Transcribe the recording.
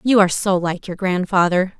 You are so like your grandfather.